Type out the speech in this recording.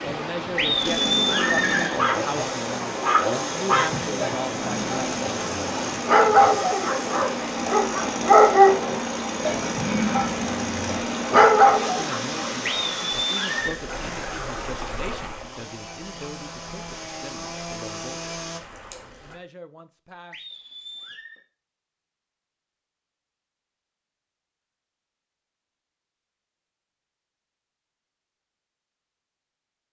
and measure it yet document how it behaved. New Hampshire developed that gradually. It even spoke of species whose designation because of its inability to cope with extending its own borders. The measure once passed.